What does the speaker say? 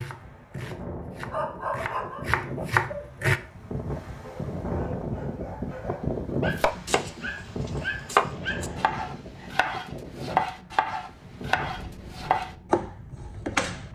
(no speech)